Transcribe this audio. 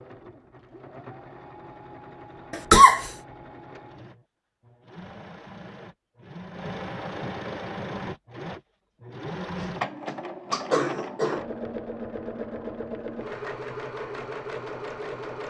(no speech)